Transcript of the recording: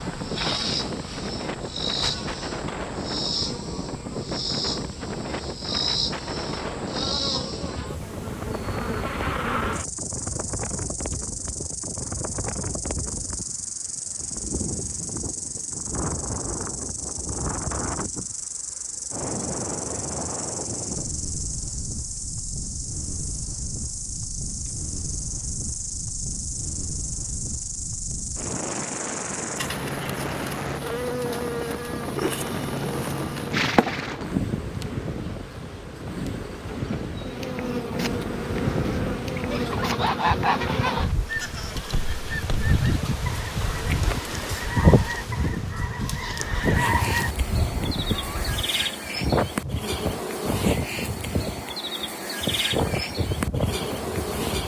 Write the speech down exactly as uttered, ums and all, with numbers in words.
(no speech)